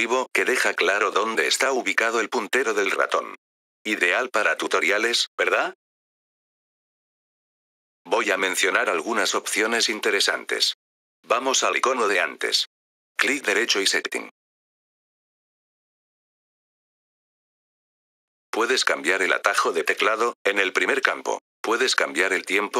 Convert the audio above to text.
que deja claro dónde está ubicado el puntero del ratón. Ideal para tutoriales, ¿verdad? Voy a mencionar algunas opciones interesantes. Vamos al icono de antes. Clic derecho y Setting. Puedes cambiar el atajo de teclado, en el primer campo. Puedes cambiar el tiempo,